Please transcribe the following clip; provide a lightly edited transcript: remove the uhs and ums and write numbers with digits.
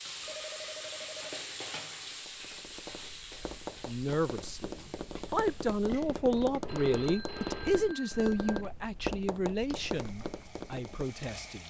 Nervously. I've done an awful lot, really. It isn't as though you were actually a relation, I protested.